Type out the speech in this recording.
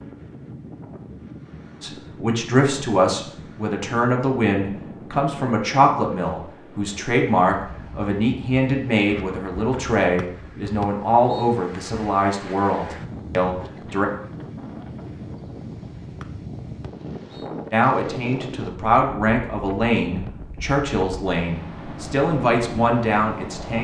which drifts to us with a turn of the wind, comes from a chocolate mill whose trademark of a neat-handed maid with her little tray is known all over the civilized world. Now attained to the proud rank of a lane, Churchill's Lane, still invites one down its tangled